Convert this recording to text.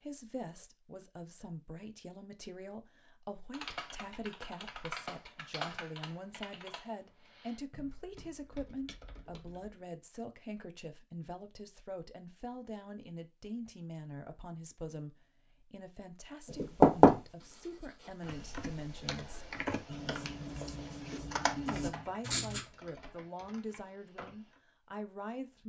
His vest was of some bright yellow material, a white taffety cap was set jauntily on one side of his head, and to complete his equipment a blood-red silk handkerchief enveloped his throat and fell down in a dainty manner upon his bosom, in a fantastic bowknot of supereminent dimensions. With a vice-like grip, the long-desired ring, I writhed